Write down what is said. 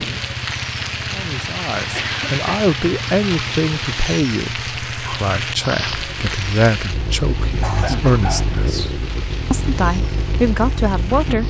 "Close his eyes, and I'll do anything to pay you," cried Jack, getting red and choking in his earnestness. "Mustn't I? We've got to have water."